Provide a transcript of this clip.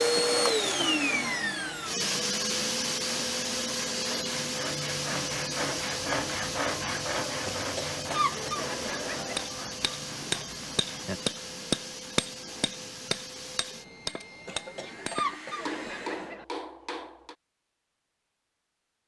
(no speech)